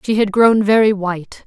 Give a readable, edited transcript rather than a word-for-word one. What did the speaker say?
She had grown very white.